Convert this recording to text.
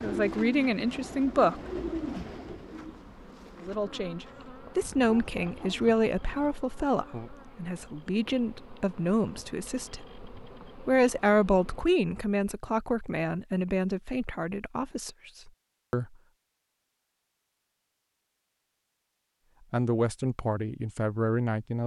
It was like reading an interesting book. A little change. This Gnome King is really a powerful fellow and has a legion of gnomes to assist him, whereas Aribald Queen commands a clockwork man and a band of faint-hearted officers. And the Western Party in February 1911.